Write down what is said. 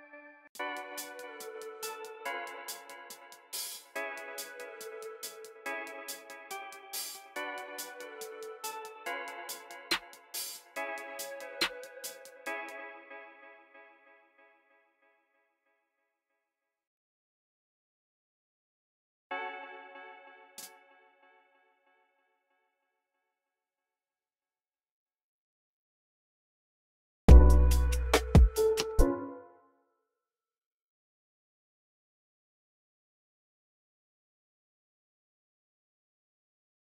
(no speech)